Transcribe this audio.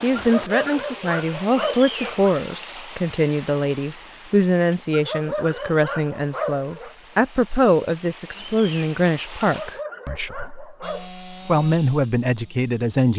He has been threatening society with all sorts of horrors, continued the lady, whose enunciation was caressing and slow, apropos of this explosion in Greenwich Park. While men who have been educated as engineers